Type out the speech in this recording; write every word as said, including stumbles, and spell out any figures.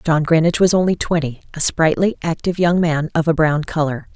Don Greenidge was only twenty, a sprightly, active young man of a brown color.